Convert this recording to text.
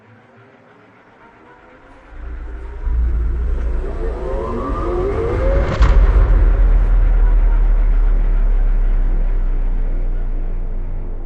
(no speech)